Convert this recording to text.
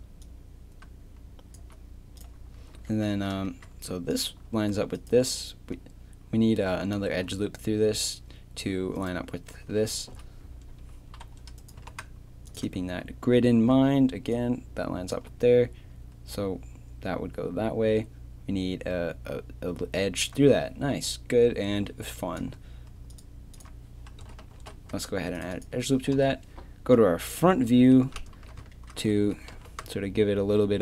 And then so this lines up with this. We need another edge loop through this to line up with this. Keeping that grid in mind, again, that lines up there. So that would go that way. We need a edge through that. Nice, good, and fun. Let's go ahead and add an edge loop to that. Go to our front view to sort of give it a little bit